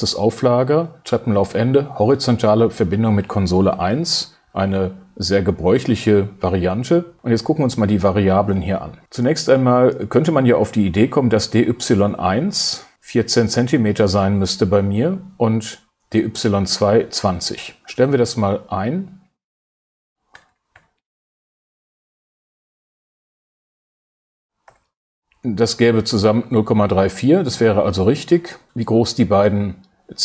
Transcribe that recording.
das Auflager, Treppenlaufende, horizontale Verbindung mit Konsole 1, eine sehr gebräuchliche Variante. Und jetzt gucken wir uns mal die Variablen hier an. Zunächst einmal könnte man ja auf die Idee kommen, dass dy1 14 cm sein müsste bei mir und dy2 20. Stellen wir das mal ein. Das gäbe zusammen 0,34, das wäre also richtig. Wie groß die beiden